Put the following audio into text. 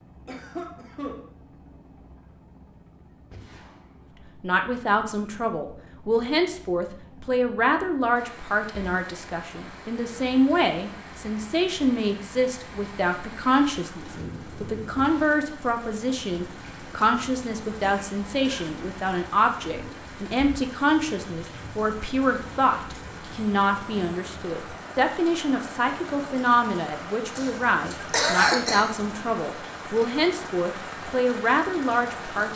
Not without some trouble, will henceforth play a rather large part in our discussion. In the same way, sensation may exist without the consciousness, but the converse proposition, consciousness without sensation, without an object, an empty consciousness, or a pure thought, cannot be understood. The definition of psychical phenomena at which we arrive, not without some trouble, will henceforth play a rather large part